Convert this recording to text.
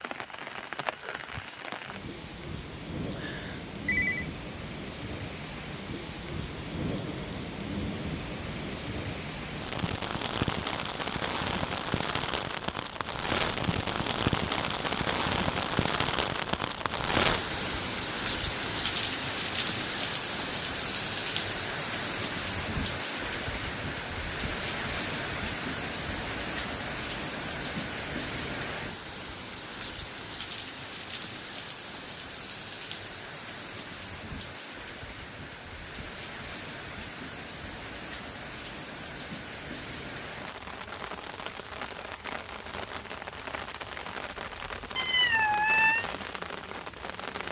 (no speech)